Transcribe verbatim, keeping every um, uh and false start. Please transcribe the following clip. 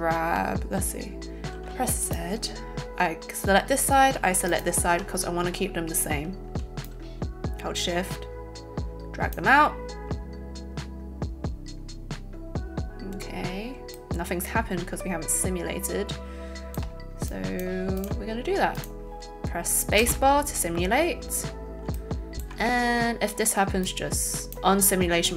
grab, let's see, press Z. I select this side, I select this side because I want to keep them the same. Hold shift, drag them out. Okay, nothing's happened because we haven't simulated. So we're going to do that. Press spacebar to simulate. And if this happens, just on simulation